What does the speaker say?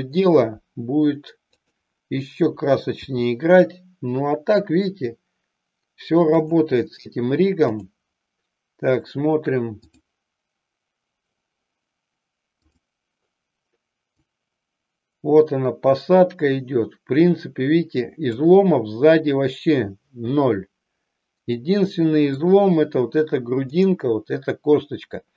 дело будет еще красочнее играть. Ну а так, видите, все работает с этим ригом. Так, смотрим. Вот она, посадка идет. В принципе, видите, изломов сзади вообще 0. Единственный излом это вот эта грудинка, вот эта косточка.